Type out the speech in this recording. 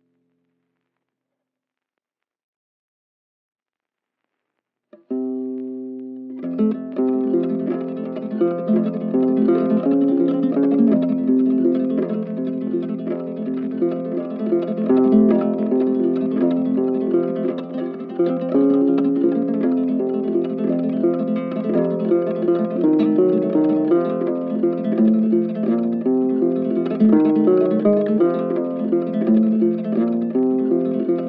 (no speech)